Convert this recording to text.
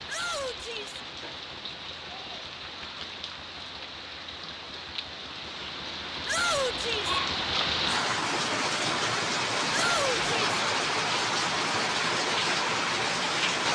Oh, jeez! Oh, jeez! Oh, jeez!